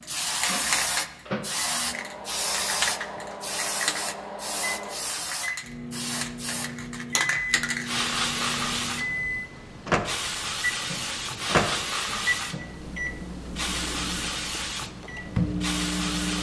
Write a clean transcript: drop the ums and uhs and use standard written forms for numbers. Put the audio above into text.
(no speech)